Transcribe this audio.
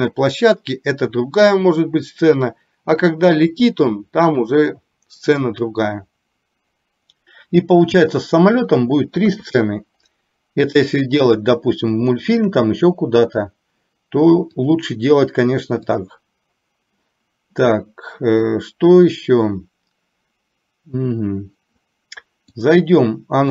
площадке это другая может быть сцена, а когда летит он, там уже сцена другая. И получается с самолетом будет 3 сцены. Это если делать, допустим, мультфильм, там еще куда-то, то лучше делать, конечно, так. Так, что еще? Зайдем.